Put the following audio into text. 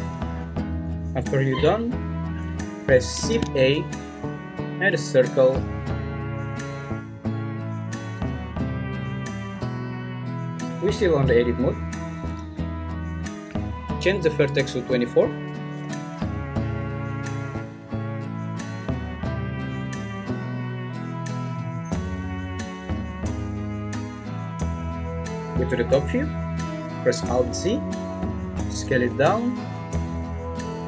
After you're done, press Shift A, add a circle, we're still on the edit mode. Change the vertex to 24. Go to the top view, press Alt Z, scale it down,